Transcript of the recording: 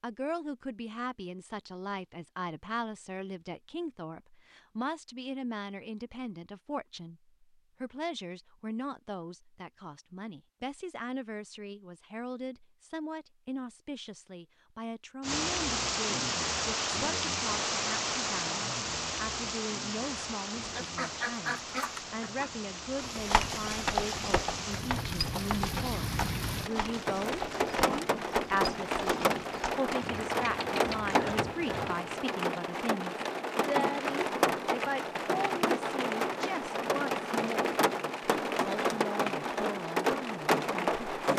A girl who could be happy in such a life as Ida Palliser lived at Kingthorpe must be in a manner independent of fortune. Her pleasures were not those that cost money. Bessie's anniversary was heralded somewhat inauspiciously by a tremendous wind which swept across the Hampshire Downs after doing no small mischief with China, and wrecking a good many fine old oaks and beeches in the New Forest. "Will you go, then?" asked Miss Stevens, hoping to distract his mind from his grief by speaking of other things. "Daddy, if I'd only seen you just once more."